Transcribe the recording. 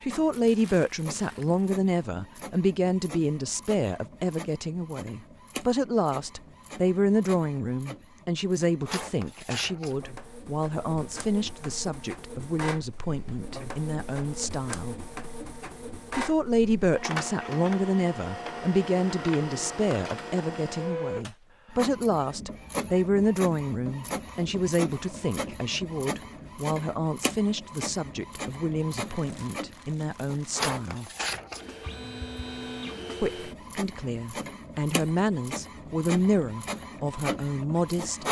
She thought Lady Bertram sat longer than ever and began to be in despair of ever getting away. But at last they were in the drawing room, and she was able to think as she would, while her aunts finished the subject of William's appointment in their own style. She thought Lady Bertram sat longer than ever and began to be in despair of ever getting away. But at last they were in the drawing room, and she was able to think as she would, while her aunts finished the subject of William's appointment in their own style. Quick and clear, and her manners were the mirror of her own modest